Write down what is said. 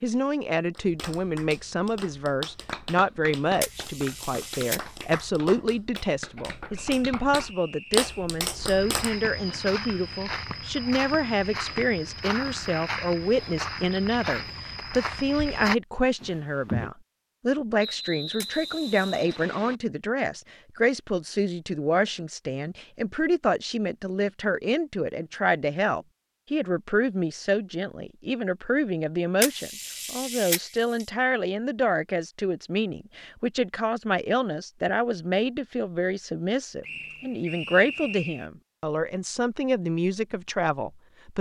His knowing attitude to women makes some of his verse, not very much, to be quite fair, absolutely detestable. It seemed impossible that this woman, so tender and so beautiful, should never have experienced in herself or witnessed in another the feeling I had questioned her about. Little black streams were trickling down the apron onto the dress. Grace pulled Susie to the washing stand, and Prudy thought she meant to lift her into it and tried to help. He had reproved me so gently, even approving of the emotion, although still entirely in the dark as to its meaning, which had caused my illness, that I was made to feel very submissive and even grateful to him, and something of the music of travel.